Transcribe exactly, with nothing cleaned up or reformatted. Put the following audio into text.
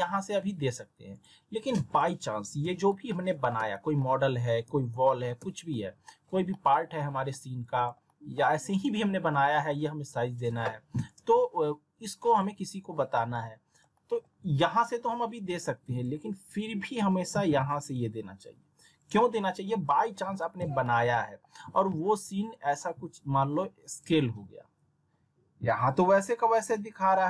यहाँ से अभी दे सकते हैं। लेकिन बाई चांस ये जो भी हमने बनाया, कोई मॉडल है, कोई वॉल है, कुछ भी है, कोई भी पार्ट है हमारे सीन का, या ऐसे ही भी हमने बनाया है, ये हमें साइज देना है, तो इसको हमें किसी को बताना है, तो यहाँ से तो हम अभी दे सकते हैं, लेकिन फिर भी हमेशा यहाँ से ये देना चाहिए। क्यों देना चाहिए? बाई चांस आपने बनाया है और वो सीन ऐसा कुछ मान लो स्केल हो गया, यहाँ तो वैसे का वैसे दिखा रहा है,